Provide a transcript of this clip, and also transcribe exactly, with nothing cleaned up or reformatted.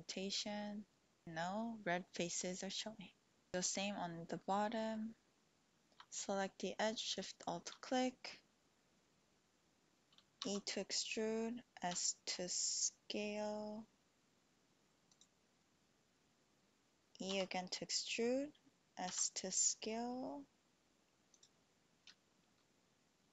rotation. No, red faces are showing. The same on the bottom. Select the edge, Shift Alt click. E to extrude, S to scale. E again to extrude, S to scale.